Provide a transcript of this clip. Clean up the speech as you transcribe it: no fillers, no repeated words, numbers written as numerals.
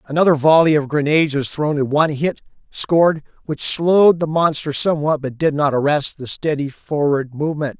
Another volley of grenades was thrown and one hit scored, which slowed the monster somewhat but did not arrest the steady forward movement.